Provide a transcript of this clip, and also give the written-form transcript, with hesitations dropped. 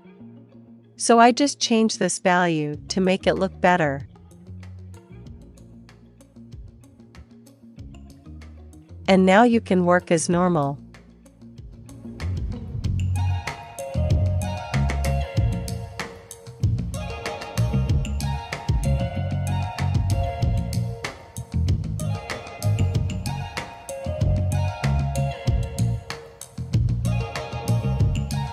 So I just changed this value to make it look better. And now you can work as normal.